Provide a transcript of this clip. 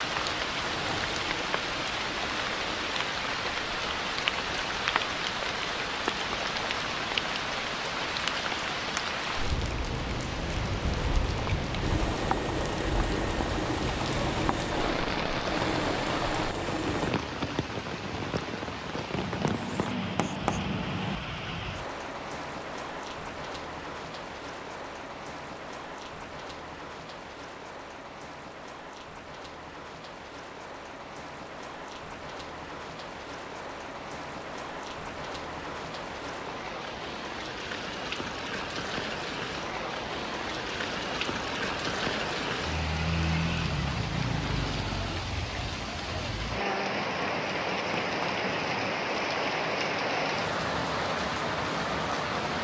(no speech)